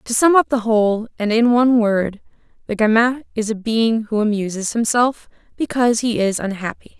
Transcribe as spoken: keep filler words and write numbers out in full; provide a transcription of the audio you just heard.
To sum up the whole, and in one word, the gamin is a being who amuses himself because he is unhappy.